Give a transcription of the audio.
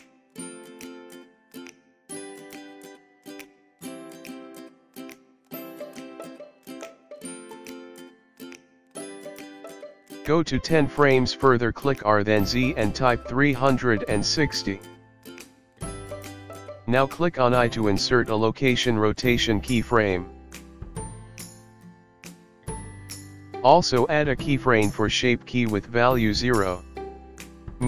Go to 10 frames further, click R then Z and type 360. Now click on I to insert a location rotation keyframe. Also add a keyframe for shape key with value 0.